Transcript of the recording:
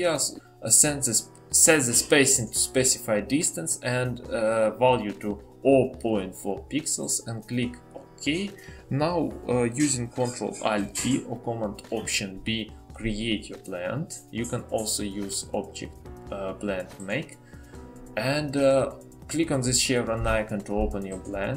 sets the spacing to specify distance and value to 0.4 pixels and click OK. Now using Ctrl-Alt-B or Command-Option-B, create your plant. You can also use Object Plant Make and click on this chevron icon to open your plant.